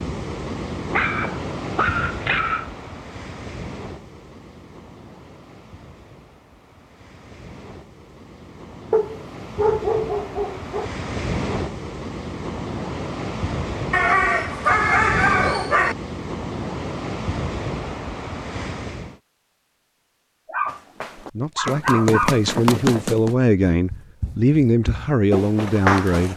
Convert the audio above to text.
not slackening their pace when the hill fell away again, leaving them to hurry along the downgrade.